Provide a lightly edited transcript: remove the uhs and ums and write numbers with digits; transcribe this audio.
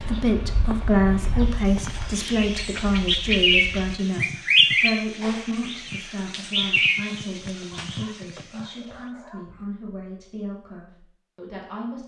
The bit of glass or paste displayed to the coroner's jury was bright enough, though it was not the start of life I saw William treated as she passed me on her way to the alcove. That I must